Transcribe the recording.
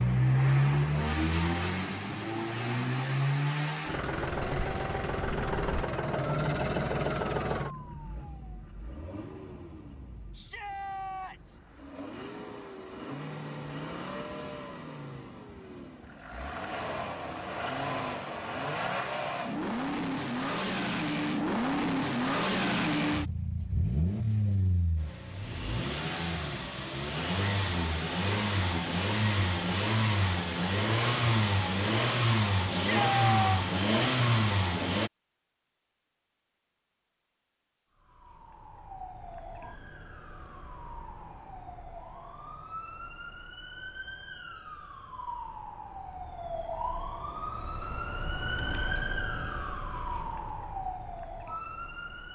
(no speech)